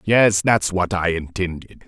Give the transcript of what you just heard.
Yes, that's what I intended.